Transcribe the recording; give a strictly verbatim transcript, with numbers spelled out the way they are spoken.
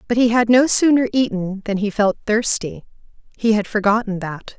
But he had no sooner eaten than he felt thirsty. He had forgotten that.